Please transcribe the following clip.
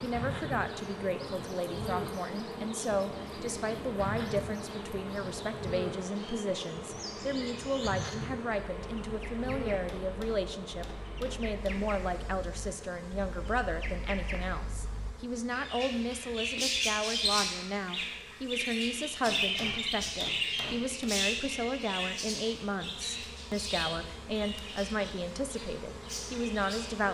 He never forgot to be grateful to Lady Throckmorton, and so, despite the wide difference between their respective ages and positions, their mutual liking had ripened into a familiarity of relationship which made them more like elder sister and younger brother than anything else. He was not old Miss Elizabeth Gower's lodger now. He was her niece's husband and prospective. He was to marry Priscilla Gower in 8 months. Miss Gower, and, as might be anticipated, he was not as devout